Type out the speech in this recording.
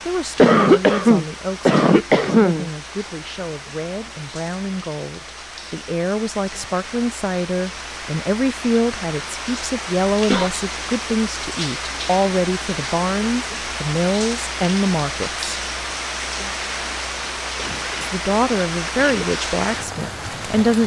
They were stored in the woods on the oak slopes, making a goodly show of red and brown and gold. The air was like sparkling cider, and every field had its heaps of yellow and russet good things to eat, all ready for the barns, the mills, and the markets. The daughter of a very rich blacksmith, and doesn't